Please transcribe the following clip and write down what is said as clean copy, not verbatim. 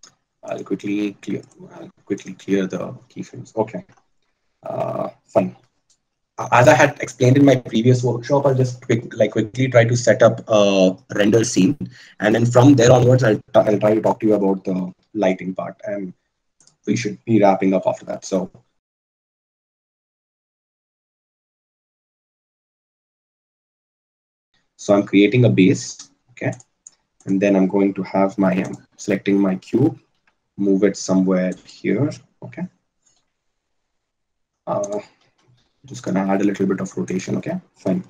I'll quickly clear the keyframes. Okay, fine. As I had explained in my previous workshop, I'll just quickly try to set up a render scene, and then from there onwards, I'll try to talk to you about the lighting part, and we should be wrapping up after that. So. So I'm creating a base, okay, and then I'm going to have selecting my cube, move it somewhere here, okay. Just gonna add a little bit of rotation, okay, fine.